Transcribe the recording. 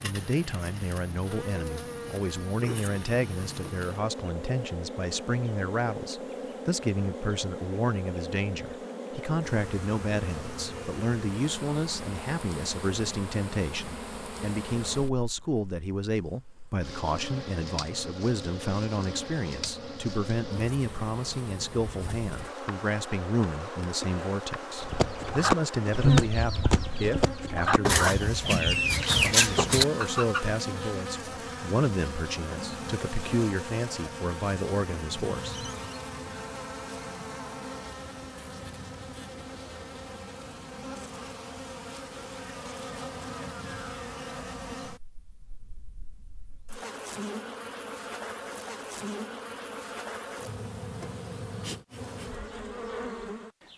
In the daytime, they are a noble enemy, always warning their antagonist of their hostile intentions by springing their rattles, thus giving a person a warning of his danger. He contracted no bad habits, but learned the usefulness and happiness of resisting temptation, and became so well schooled that he was able, by the caution and advice of wisdom founded on experience, to prevent many a promising and skillful hand from grasping ruin in the same vortex. This must inevitably happen if, after the rider is fired, among the score or so of passing bullets, one of them, perchance, took a peculiar fancy for a vital organ of his horse.